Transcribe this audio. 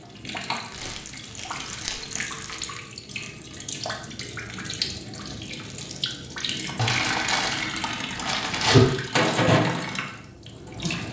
(no speech)